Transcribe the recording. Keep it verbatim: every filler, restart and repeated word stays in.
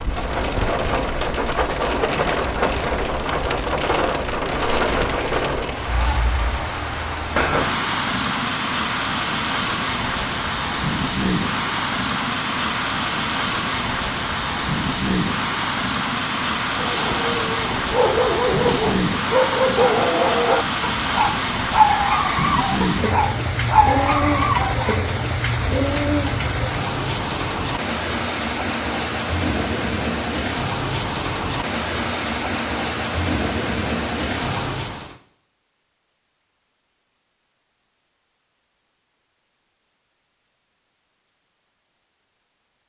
(no speech)